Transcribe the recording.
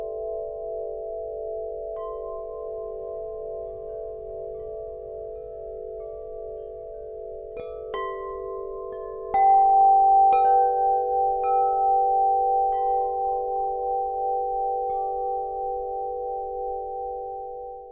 (no speech)